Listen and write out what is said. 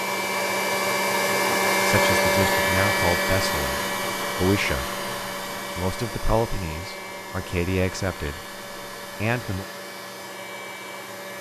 such as the district now called Thessaly, Boeotia, most of the Peloponnese, Arcadia excepted, and the